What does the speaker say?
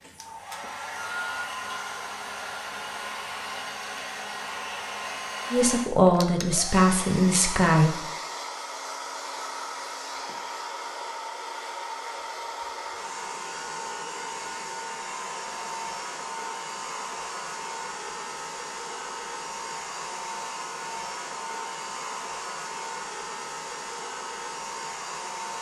Piece of all that was passing in the sky.